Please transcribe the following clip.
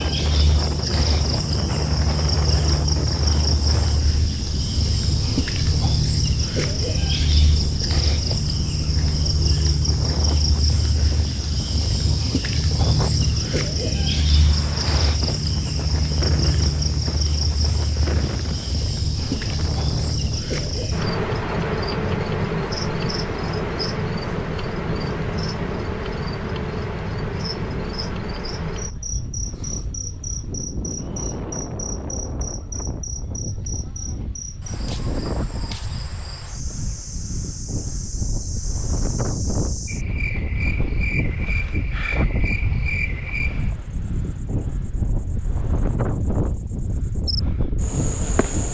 (no speech)